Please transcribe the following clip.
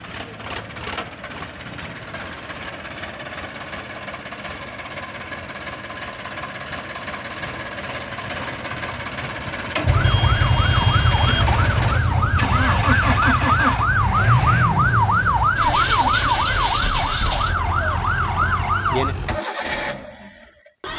Viene.